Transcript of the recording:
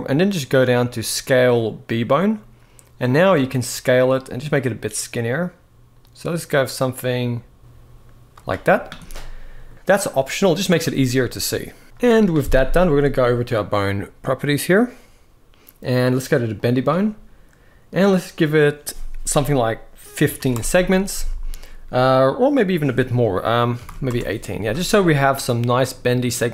And then just go down to scale B-bone. And now you can scale it and just make it a bit skinnier. So let's go with something like that. That's optional, it just makes it easier to see. And with that done, we're gonna go over to our bone properties here. And let's go to the bendy bone. And let's give it something like 15 segments. Or maybe even a bit more, maybe 18. Yeah, just so we have some nice bendy segments